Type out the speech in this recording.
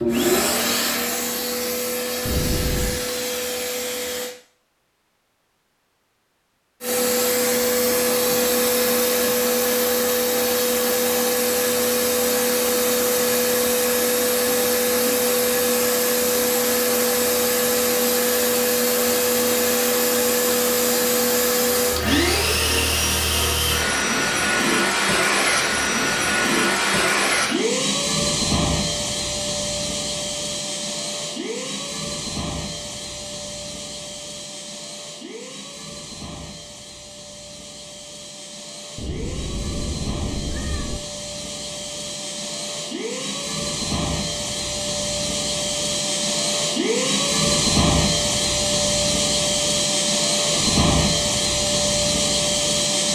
(no speech)